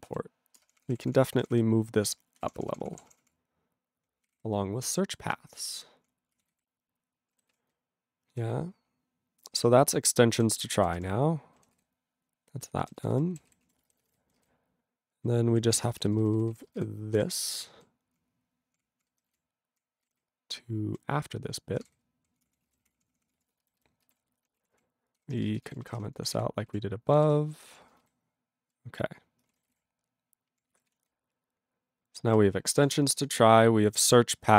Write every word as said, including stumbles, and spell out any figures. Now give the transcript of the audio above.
port. We can definitely move this up a level, along with search paths. Yeah, so that's extensions to try now. That's that done. Then we just have to move this to after this bit. We can comment this out like we did above. Okay. So now we have extensions to try, we have search paths.